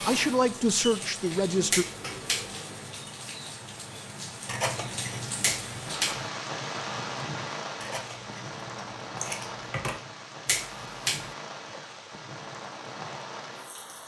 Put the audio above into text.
I should like to search the register.